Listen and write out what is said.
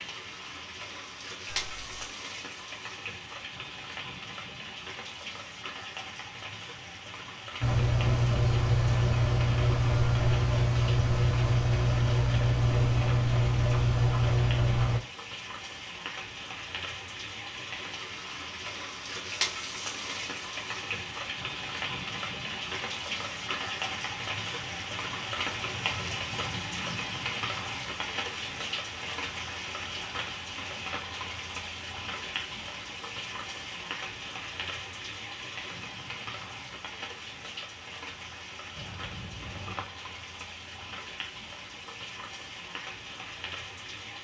(no speech)